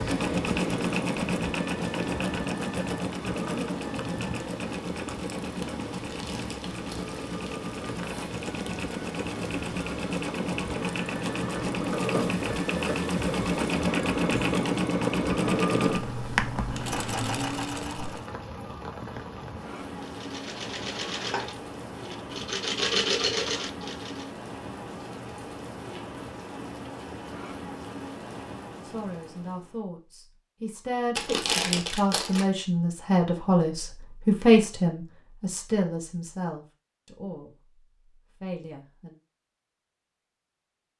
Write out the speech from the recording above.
Sorrows and our thoughts. He stared fixedly past the motionless head of Hollis, who faced him, as still as himself, to all failure and